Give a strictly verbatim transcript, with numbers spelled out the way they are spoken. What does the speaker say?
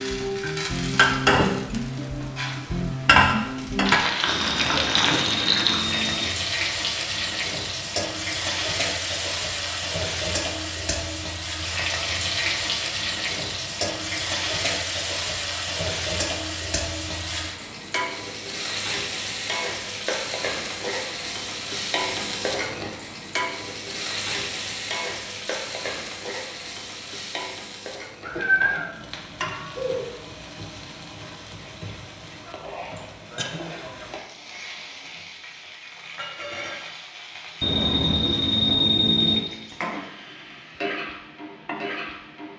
(no speech)